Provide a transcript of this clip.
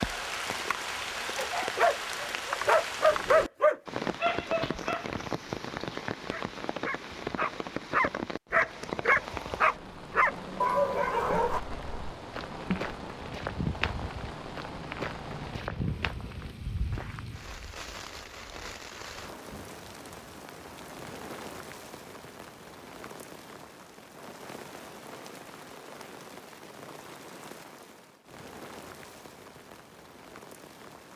(no speech)